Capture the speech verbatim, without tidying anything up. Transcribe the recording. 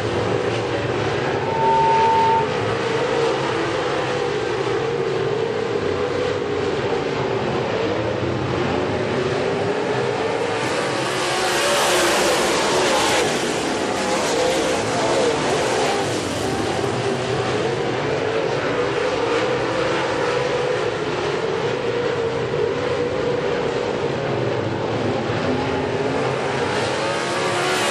(no speech)